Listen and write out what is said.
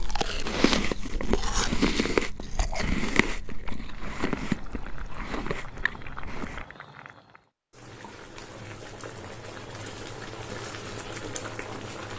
(no speech)